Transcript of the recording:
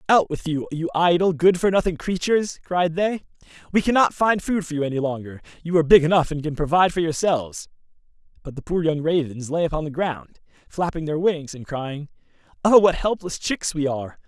"Out with you, you idle, good-for-nothing creatures," cried they. "We cannot find food for you any longer. You are big enough and can provide for yourselves." But the poor young ravens lay upon the ground, flapping their wings and crying, "Oh, what helpless chicks we are!